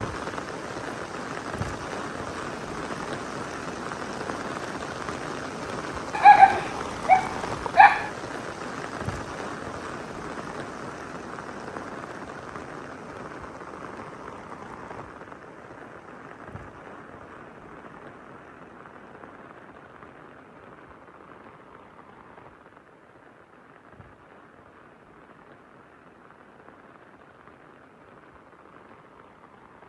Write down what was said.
(no speech)